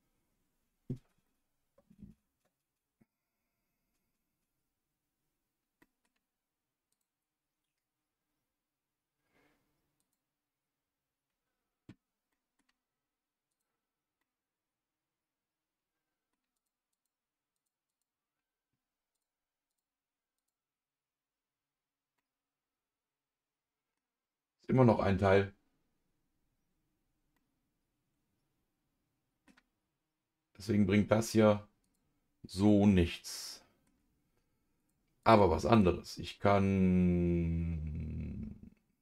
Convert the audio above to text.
Immer noch ein Teil. Deswegen bringt das hier so nichts. Aber was anderes. Ich kann